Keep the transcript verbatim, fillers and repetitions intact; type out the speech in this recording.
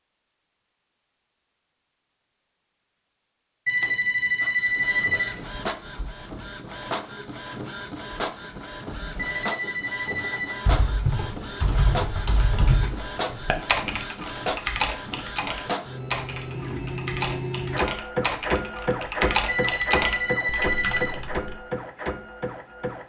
(no speech)